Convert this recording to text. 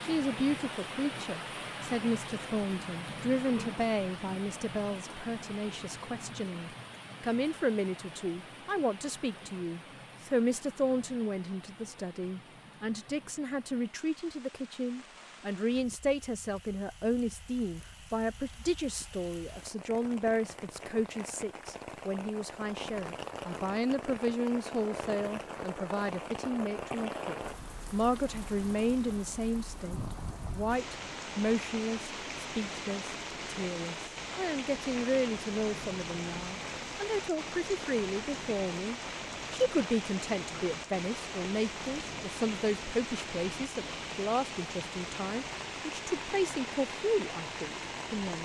"He is a beautiful creature," said Mr. Thornton, driven to bay by Mr. Bell's pertinacious questioning. "Come in for a minute or two. I want to speak to you." So Mr. Thornton went into the study, and Dixon had to retreat into the kitchen and reinstate herself in her own esteem by a prodigious story of Sir John Beresford's coach and six when he was High Sheriff, and buying the provisions wholesale and provide a fitting matron of cook. Margaret had remained in the same state, white, motionless, speechless, tearless. "I am getting really to know some of them now, and they talk pretty freely before me. She could be content to be at Venice or Naples or some of those popish places at the last interesting time, which took place in Corfu, I think, in London.